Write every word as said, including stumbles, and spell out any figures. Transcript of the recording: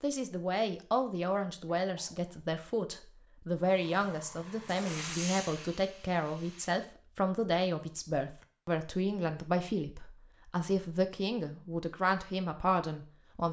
This is the way all the orange dwellers get their food, the very youngest of the families being able to take care of itself from the day of its birth. Over to England by Philip, as if the king would grant him a pardon on